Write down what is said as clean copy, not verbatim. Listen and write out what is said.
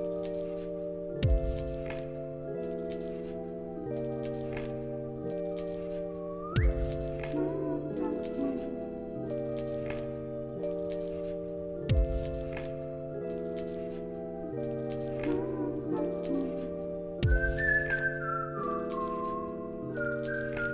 (no speech)